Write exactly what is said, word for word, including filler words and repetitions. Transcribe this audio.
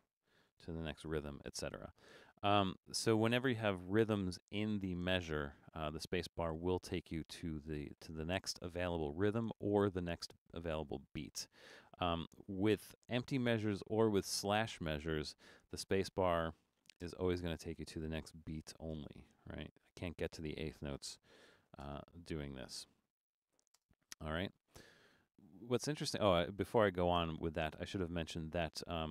to the next rhythm, et cetera. Um, so whenever you have rhythms in the measure, uh, the space bar will take you to the to the next available rhythm or the next available beat. Um, with empty measures or with slash measures, the space bar is always going to take you to the next beat only, right? I can't get to the eighth notes uh, doing this. All right. What's interesting, oh, before I go on with that, I should have mentioned that um,